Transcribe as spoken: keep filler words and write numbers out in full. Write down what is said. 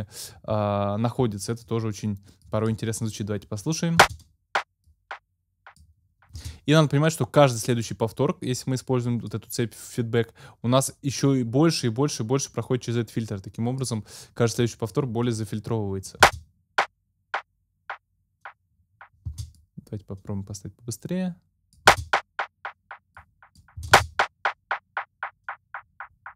э, находится. Это тоже очень порой интересно звучит. Давайте послушаем. И надо понимать, что каждый следующий повтор, если мы используем вот эту цепь фидбэк, у нас еще и больше, и больше, и больше проходит через этот фильтр. Таким образом, каждый следующий повтор более зафильтровывается. Давайте попробуем поставить побыстрее.